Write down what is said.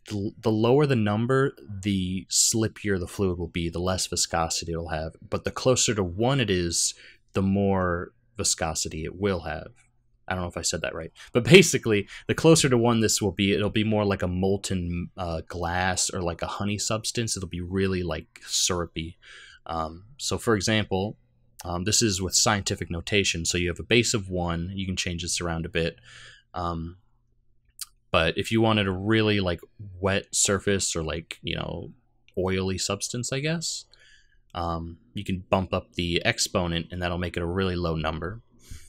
the lower the number, the slippier the fluid will be, the less viscosity it'll have. But the closer to 1 it is, the more viscosity it will have. I don't know if I said that right. But basically, the closer to 1 this will be, it'll be more like a molten glass or like a honey substance. It'll be really like syrupy. So for example, this is with scientific notation. So you have a base of 1. You can change this around a bit. But if you wanted a really like wet surface or like, you know, oily substance, I guess, you can bump up the exponent and that'll make it a really low number.